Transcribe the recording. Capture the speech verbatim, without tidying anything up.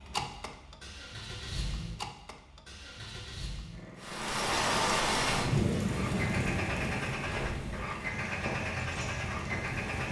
(no speech)